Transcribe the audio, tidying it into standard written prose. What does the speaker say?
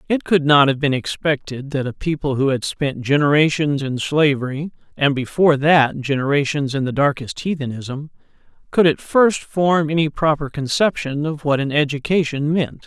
It could not have been expected that a people who had spent generations in slavery, and before that generations in the darkest heathenism, could at first form any proper conception of what an education meant.